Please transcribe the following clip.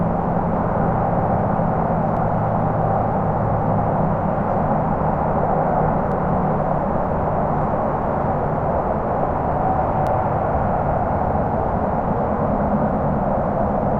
(no speech)